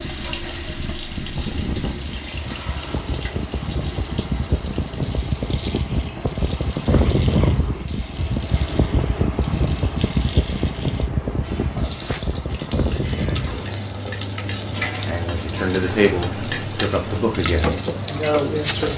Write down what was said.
And as he turned to the table, took up the book again. No, it's just